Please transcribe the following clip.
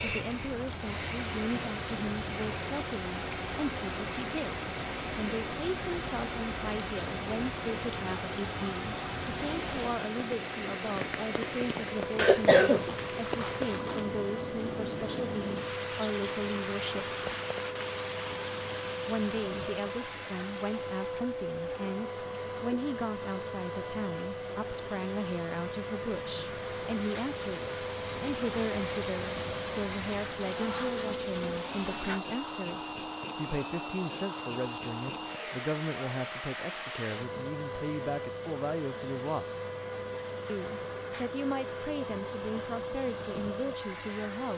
but the Emperor sent 2 winds after him to go stealthily, and see what he did. And they placed themselves on a high hill, whence they could have a good view. The saints who are a little bit too above are the saints of the whole kingdom, as distinct from those who, for special deeds, are locally worshipped. One day, the eldest son went out hunting, and, when he got outside the town, up sprang a hare out of a bush, and he after it, and hither and thither, till the hare fled into a watermill, and the prince after it. You pay 15 cents for registering it. The government will have to take extra care of it, and even pay you back its full value if it is lost. That you might pray them to bring prosperity and virtue to your house.